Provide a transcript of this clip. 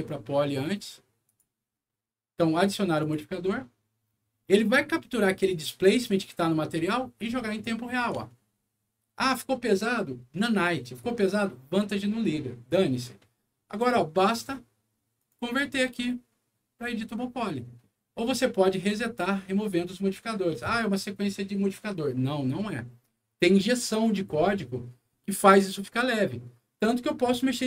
para poly antes. Então, adicionar o modificador. Ele vai capturar aquele displacement que está no material e jogar em tempo real. Ó. Ah, ficou pesado? Nanite. Ficou pesado? Vantage não liga. Dane-se. Agora, ó, basta converter aqui para Editable Poly. Ou você pode resetar removendo os modificadores. Ah, é uma sequência de modificador. Não, não é. Tem injeção de código que faz isso ficar leve. Tanto que eu posso mexer